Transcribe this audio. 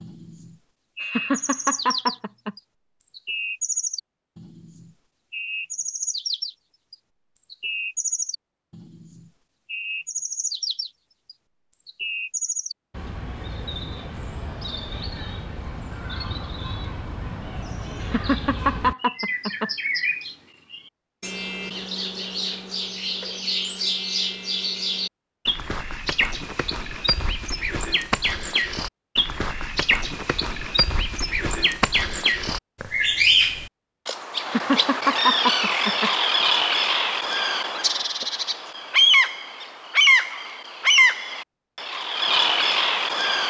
(no speech)